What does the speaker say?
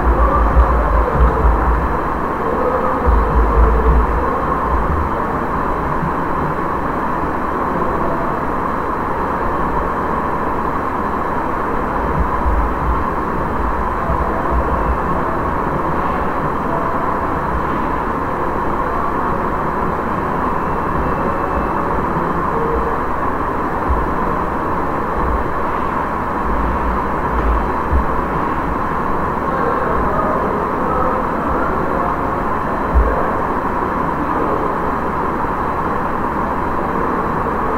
(no speech)